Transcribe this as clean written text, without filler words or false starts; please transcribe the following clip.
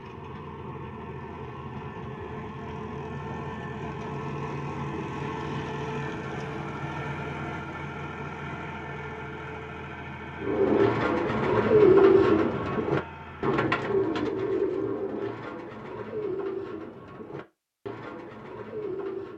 (no speech)